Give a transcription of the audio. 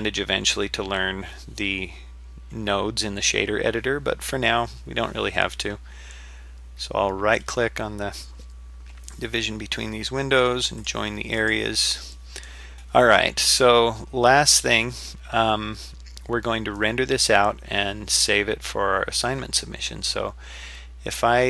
eventually to learn the nodes in the shader editor, but for now we don't really have to. So I'll right click on the division between these windows and join the areas. Alright, so last thing, we're going to render this out and save it for our assignment submission. So if I